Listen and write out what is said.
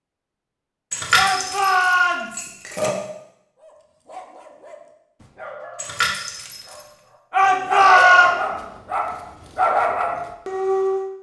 (no speech)